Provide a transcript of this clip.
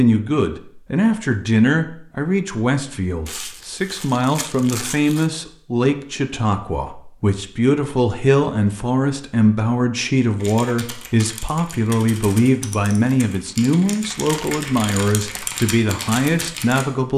you good. And after dinner, I reach Westfield, 6 miles from the famous Lake Chautauqua, which beautiful hill and forest embowered sheet of water is popularly believed by many of its numerous local admirers to be the highest navigable